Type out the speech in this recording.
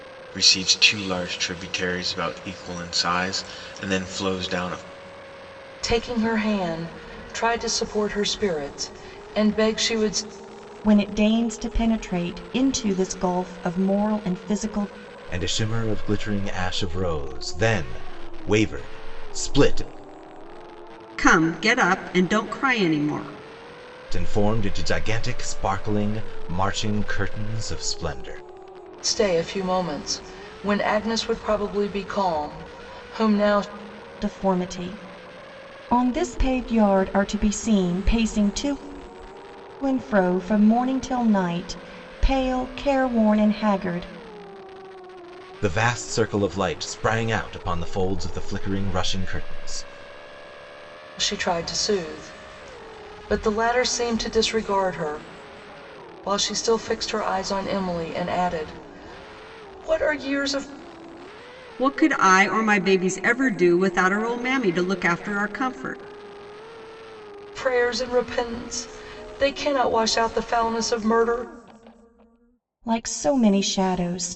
receives 2 large tributaries about equal in size, and then flows down. Taking her hand, tried to support her spirits, and begged she would. When it deigns to penetrate into this gulf of moral and physical, and a shimmer of glittering ash of rose, then wavered, split. Come, get up, and don't cry anymore. And formed into gigantic, sparkling, marching curtains of splendor. Stay a few moments, when Agnes would probably be calm, whom now deformity. On this paved yard are to be seen, pacing to and fro from morning till night, pale, careworn, and haggard. The vast circle of light sprang out upon the folds of the flickering, rushing curtains. She tried to soothe, but the latter seemed to disregard her, while she still fixed her eyes on Emily and added, "What are years of..." What could I or my babies ever do without our old mammy to look after our comfort? Prayers and repentance, they cannot wash out the foulness of murder. Like so many shadows,